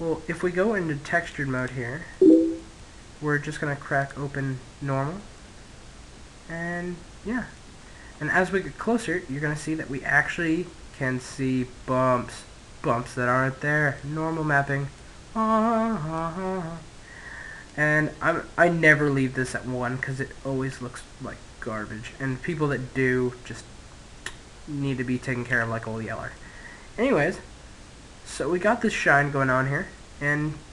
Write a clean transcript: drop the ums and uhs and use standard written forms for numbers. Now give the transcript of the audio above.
Well, if we go into textured mode here, we're just going to crack open normal. And yeah. And as we get closer, you're going to see that we actually can see bumps. Bumps that aren't there. Normal mapping. And I never leave this at 1 because it always looks like garbage. And people that do just need to be taken care of like Old Yeller. Anyways, so we got this shine going on here. And